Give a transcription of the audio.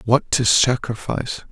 What to sacrifice?